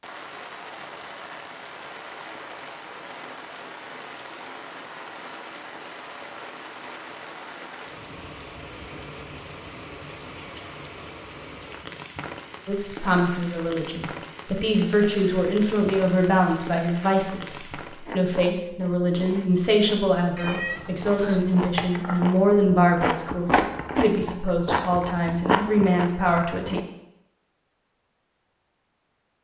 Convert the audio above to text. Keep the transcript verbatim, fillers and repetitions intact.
His promises or religion. But these virtues were infinitely overbalanced by his vices. No faith, no religion, insatiable avarice, exorbitant ambition, and a more than barbarous cruelty could it be supposed at all times in every man's power to attain